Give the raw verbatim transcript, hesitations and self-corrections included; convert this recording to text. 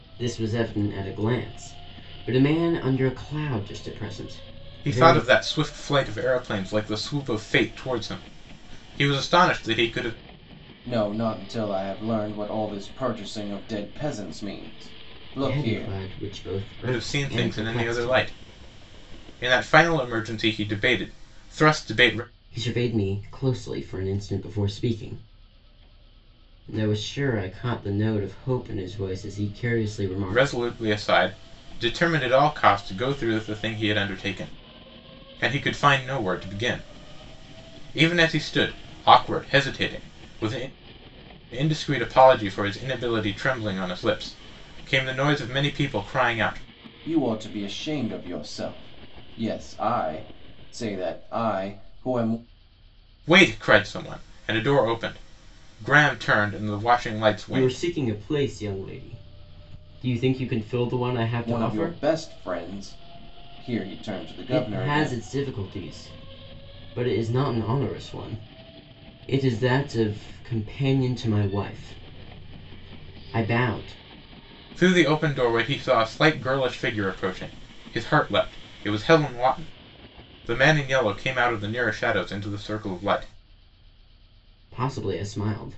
This was evident at a glance, but a man under a cloud just at present. He thought of that swift flight of aeroplanes like the swoop of fate towards him. He was astonished that he could have... No, not until I have learned what all this purchasing of dead peasants means. Look here. Which both could have seen things in any other light. In that final emergency he debated. Thrust debate... He surveyed me closely for an instant before speaking. And I was sure I caught the note of hope in his voice as he curiously remarked... Resolutely aside, determined at all costs to go through with the thing he had undertaken. And he could find nowhere to begin. Even as he stood, awkward, hesitating, with an indiscreet apology for his inability trembling on his lips, came the noise of many people crying out. You ought to be ashamed of yourself. Yes, I say that I, who am... Wait, cried someone, and a door opened. Graham turned, and the watching lights winked. You were seeking a place, young lady. Do you think you can fill the one I have to offer? One of your best friends. Here he turned to the governor. It has its difficulties, but it is not an onerous one. It is that of companion to my wife. I bowed. Through the open doorway he saw a slight girlish figure approaching. His heart leapt. It was Helen Wotton. The man in yellow came out of the nearer shadows into the circle of light. Possibly I smiled.